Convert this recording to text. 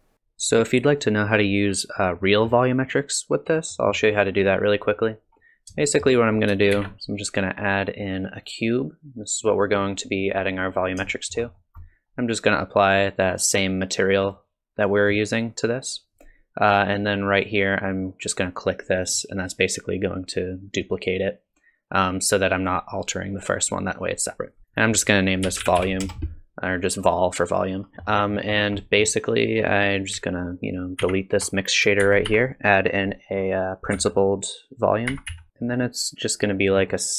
So if you'd like to know how to use real volumetrics with this, I'll show you how to do that really quickly. Basically what I'm going to do is I'm just going to add in a cube. This is what we're going to be adding our volumetrics to. I'm just going to apply that same material that we're using to this. And then right here I'm just going to click this, and that's basically going to duplicate it so that I'm not altering the first one. That way it's separate. And I'm just going to name this volume, or just vol for volume. And basically I'm just going to delete this mix shader right here, add in a principled volume, and then it's just going to be like a